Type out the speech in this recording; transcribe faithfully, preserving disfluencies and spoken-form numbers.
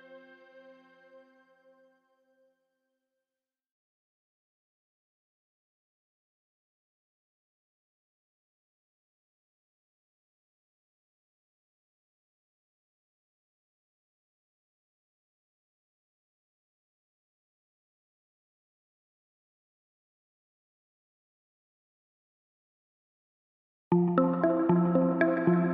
(no speech)